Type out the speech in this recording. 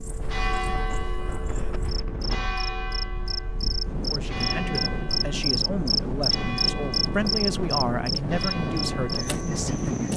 Before she can enter them, as she is only 11 years old. Friendly as we are, I can never induce her to let me see you